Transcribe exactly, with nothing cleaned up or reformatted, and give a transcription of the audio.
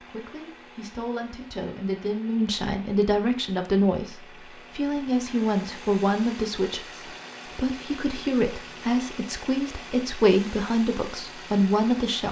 Quickly he stole on tiptoe in the dim moonshine in the direction of the noise, feeling as he went for one of the switches, but he could hear it as it squeezed its way behind the books on one of the shelves.